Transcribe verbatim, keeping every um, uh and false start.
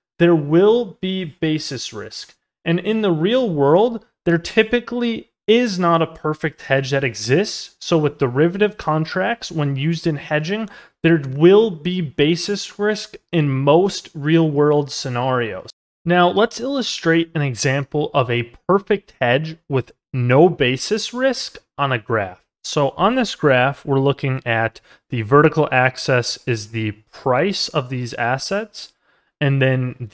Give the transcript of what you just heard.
there will be basis risk. And in the real world, there typically is not a perfect hedge that exists. So with derivative contracts, when used in hedging, there will be basis risk in most real world scenarios. Now let's illustrate an example of a perfect hedge with no basis risk on a graph. So on this graph, we're looking at the vertical axis is the price of these assets, and then